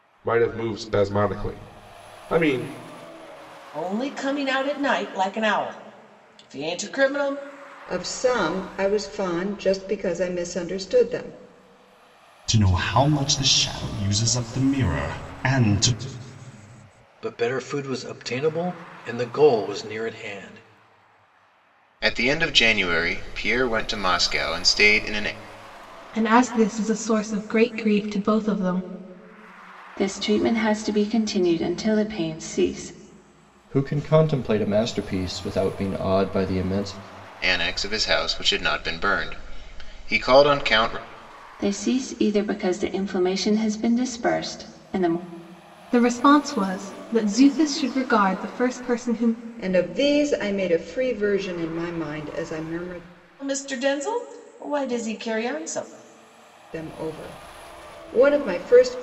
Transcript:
Might have moved spasmodically. I mean... Only coming out at night like an owl. If he ain't a criminal... Of some, I was fond just because I misunderstood them. To know how much the shadow uses up the mirror, and to... But better food was obtainable, and the goal was near at hand. At the end of January, Pierre went to Moscow and stayed in an... And as this is a source of great grief to both of them. This treatment has to be continued until the pains cease. Who can contemplate a masterpiece without being awed by the immense annex of his house which had not been burned? He called on Count... They cease either because the inflammation has been dispersed, and the response was that Xuthus should regard the first person whom... And of these I made a free version in my mind as I murmured... Mr. Denzel, why does he carry on so? Them over. One of my first